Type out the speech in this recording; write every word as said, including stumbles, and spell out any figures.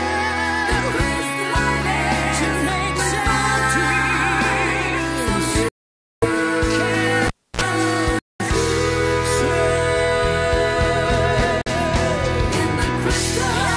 (no speech)